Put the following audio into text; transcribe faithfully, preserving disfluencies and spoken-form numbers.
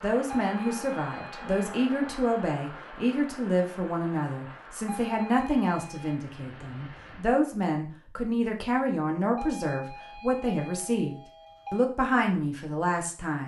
Those men who survived, those eager to obey, eager to live for one another, since they had nothing else to vindicate them, those men could neither carry on nor preserve what they had received. I look behind me for the last time.